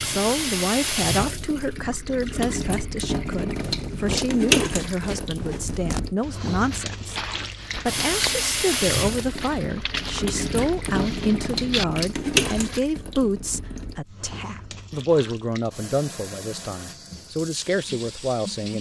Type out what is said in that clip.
So the wife had off to her custards as fast as she could, for she knew that her husband would stand no nonsense. But as she stood there over the fire, she stole out into the yard and gave Boots a tap. The boys were grown up and done for by this time, so it is scarcely worthwhile saying